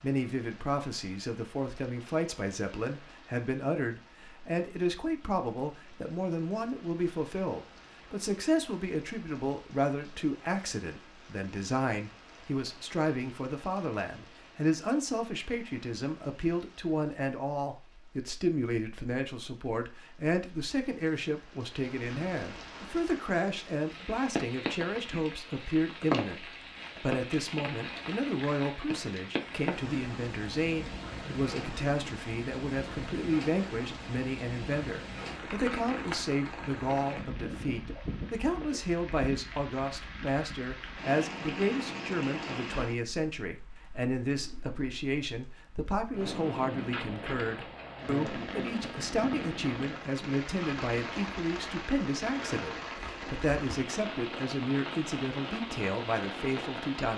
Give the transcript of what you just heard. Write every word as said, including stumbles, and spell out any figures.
Many vivid prophecies of the forthcoming flights by Zeppelin have been uttered, and it is quite probable that more than one will be fulfilled. But success will be attributable rather to accident than design. He was striving for the fatherland, and his unselfish patriotism appealed to one and all. It stimulated financial support, and the second airship was taken in hand. A further crash and blasting of cherished hopes appeared imminent. But at this moment, another royal personage came to the inventor's aid. It was a catastrophe that would have completely vanquished many an inventor. But the Count was saved the gall of defeat. The Count was hailed by his august master as the greatest German of the twentieth century, and in this appreciation the populace wholeheartedly concurred. True that each astounding achievement has been attended by an equally stupendous accident, but that is accepted as a mere incidental detail by the faithful Teutonic